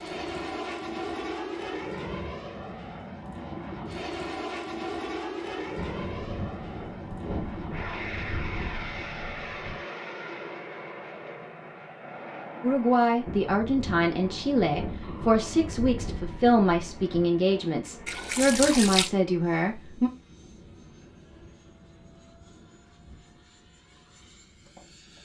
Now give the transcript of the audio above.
Uruguay, the Argentine, and Chile for 6 weeks to fulfill my speaking engagements. Your bosom, I said to her.